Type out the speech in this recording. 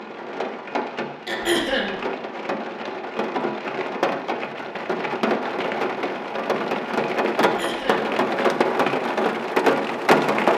(no speech)